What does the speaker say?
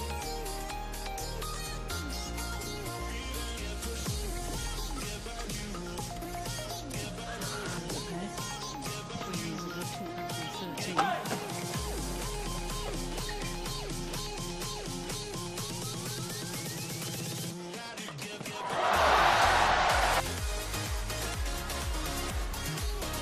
(no speech)